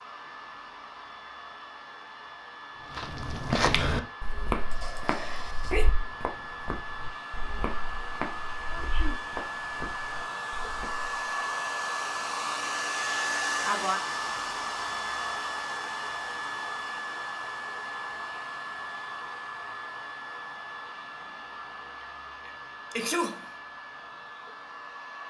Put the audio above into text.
Agua. Iksu.